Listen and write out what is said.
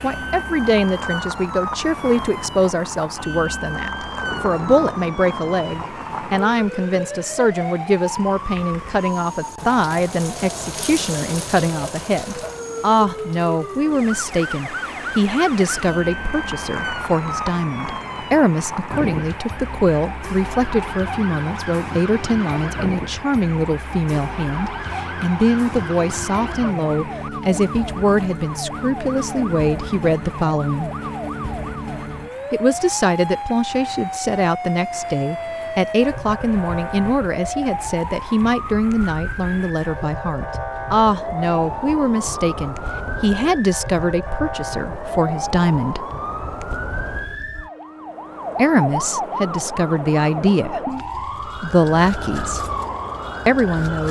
Why, every day in the trenches we go cheerfully to expose ourselves to worse than that. For a bullet may break a leg, and I am convinced a surgeon would give us more pain in cutting off a thigh than an executioner in cutting off a head. Ah, no, we were mistaken. He had discovered a purchaser for his diamond. Aramis accordingly took the quill, reflected for a few moments, wrote 8 or 10 lines in a charming little female hand, and then with a voice soft and low, as if each word had been scrupulously weighed, he read the following. It was decided that Planchet should set out the next day at 8 o'clock in the morning in order, as he had said, that he might during the night learn the letter by heart. Ah, no, we were mistaken. He had discovered a purchaser for his diamond. Aramis had discovered the idea. The lackeys. Everyone knows